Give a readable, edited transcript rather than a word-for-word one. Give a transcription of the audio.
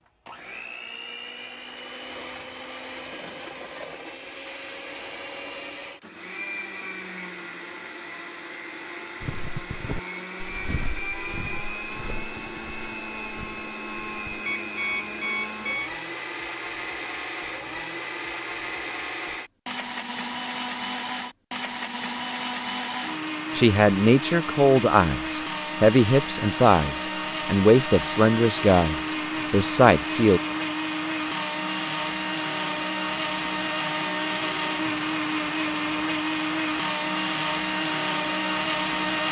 She had nature-cold eyes, heavy hips and thighs, and waist of slenderest guise, her sight healed.